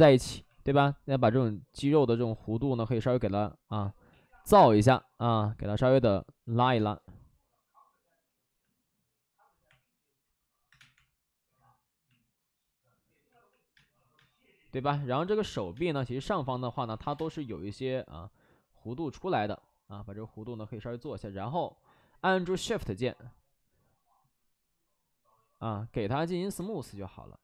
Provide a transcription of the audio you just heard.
在一起，对吧？要把这种肌肉的这种弧度呢，可以稍微给它啊造一下啊，给它稍微的拉一拉。对吧？然后这个手臂呢，其实上方的话呢，它都是有一些啊弧度出来的啊，把这个弧度呢可以稍微做一下，然后按住 Shift 键啊，给它进行 smooth 就好了